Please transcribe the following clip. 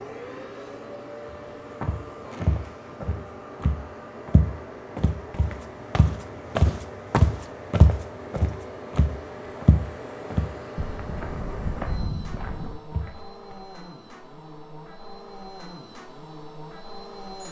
(no speech)